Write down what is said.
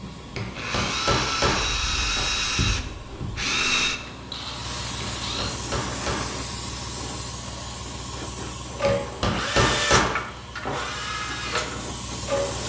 (no speech)